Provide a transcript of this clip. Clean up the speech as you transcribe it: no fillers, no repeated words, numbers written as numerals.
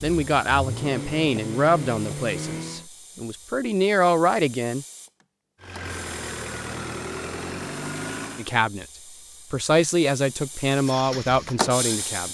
Then we got out of campaign and rubbed on the places. It was pretty near all right again. The cabinet. Precisely as I took Panama without consulting the cabinet.